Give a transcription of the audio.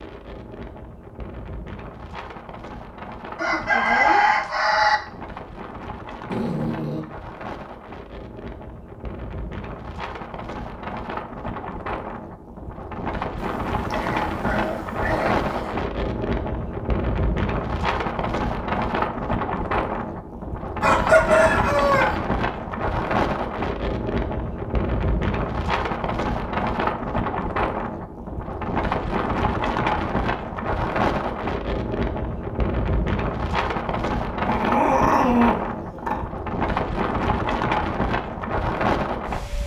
(no speech)